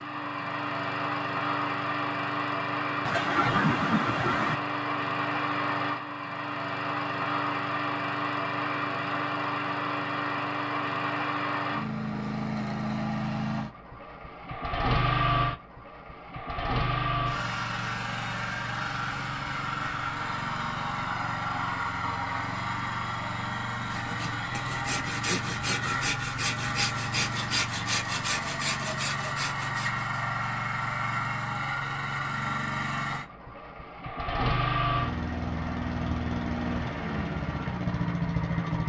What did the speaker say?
(no speech)